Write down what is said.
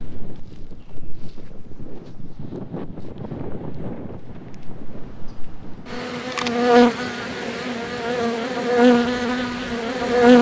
(no speech)